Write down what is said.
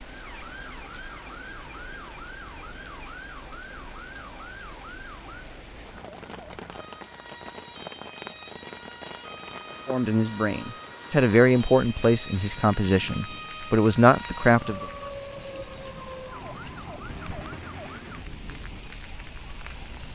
Formed in his brain had a very important place in his composition, but it was not the craft of the